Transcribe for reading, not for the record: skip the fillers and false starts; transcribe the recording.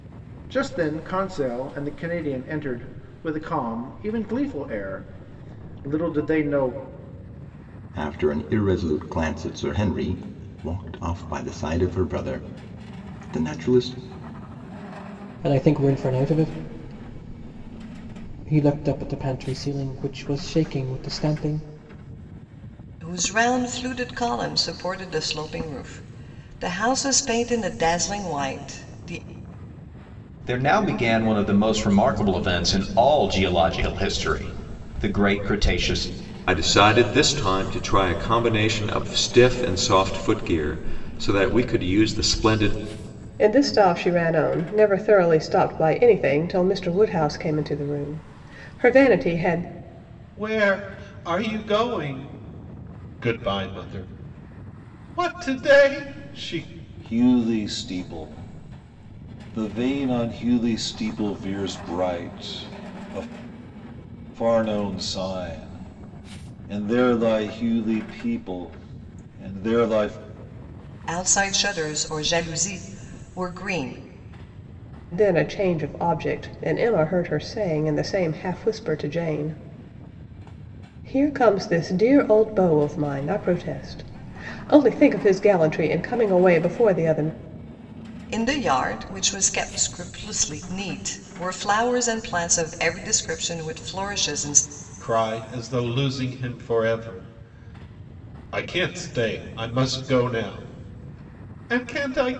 Just then Conseil and the Canadian entered with a calm, even gleeful air. Little did they know. After an irresolute glance at Sir Henry, walked off by the side of her brother. The naturalist. And I think we're in for an out of it. He looked up at the pantry ceiling, which was shaking with the stamping. Whose round fluted columns supported the sloping roof. The house was painted a dazzling white. There now began one of the most remarkable events in all geological history, the Great Cretaceous. I decided this time to try a combination of stiff and soft footgear so that we could use the splendid... In this style she ran on, never thoroughly stopped by anything till Mr. Woodhouse came into the room. Her vanity had... Where are you going? Goodbye, Mother. What today? She... Hughley Steeple. The vein on Hughley Steeple veers bright, a far-known sign. And there lie Hughley people, and there lie... Outside shutters, or jalousies, were green. Then a change of object, and Emma heard her saying in the same half-whisper to Jane, "Here comes this dear old beau of mine, I protest. Only think of his gallantry in coming away before the other." In the yard, which was kept scrupulously neat, were flowers and plants of every description with flourishes and... Cry as though losing him forever. I can't stay. I must go now. And can't I